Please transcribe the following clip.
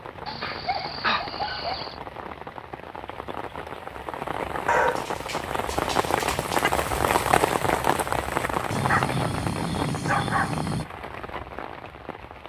(no speech)